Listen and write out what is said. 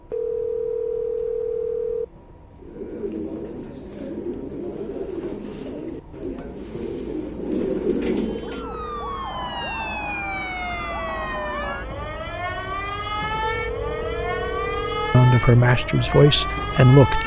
Of her master's voice and looked